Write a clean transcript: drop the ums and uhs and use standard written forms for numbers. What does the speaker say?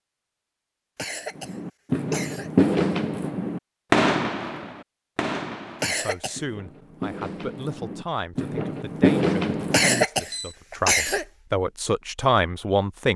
So soon, I had but little time to think of the danger that attends this sort of travel, though at such times one thinks